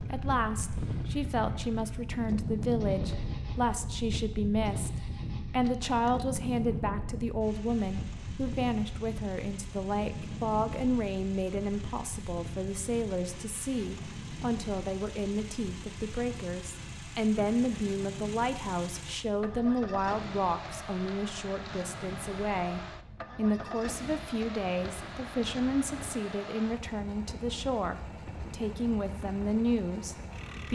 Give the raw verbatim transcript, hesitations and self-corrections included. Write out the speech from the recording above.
At last, she felt she must return to the village, lest she should be missed, and the child was handed back to the old woman, who vanished with her into the lake. Fog and rain made it impossible for the sailors to see until they were in the teeth of the breakers, and then the beam of the lighthouse showed them the wild rocks only a short distance away. In the course of a few days, the fishermen succeeded in returning to the shore, taking with them the news.